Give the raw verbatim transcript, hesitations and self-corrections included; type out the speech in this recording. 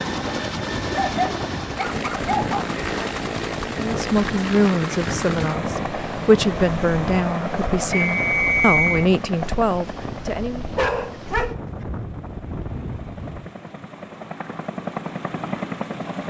The smoking ruins of Simonos, which had been burned down, could be seen now in eighteen twelve to anyone